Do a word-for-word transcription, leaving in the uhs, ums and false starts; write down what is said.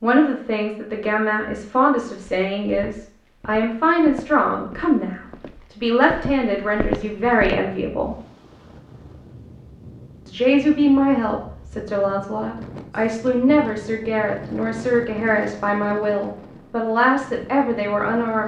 One of the things that the gamin is fondest of saying is, "I am fine and strong, come now." To be left-handed renders you very enviable. "Jesu be my help," said Sir Launcelot. "I slew never Sir Gareth nor Sir Gaheris by my will, but alas that ever they were unarmed